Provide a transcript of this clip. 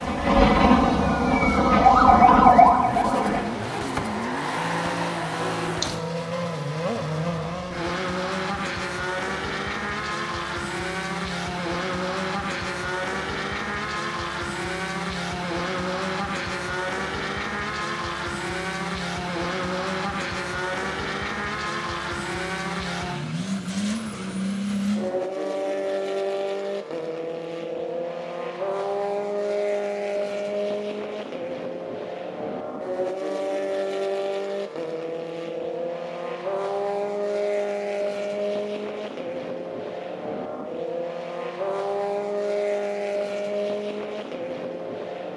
(no speech)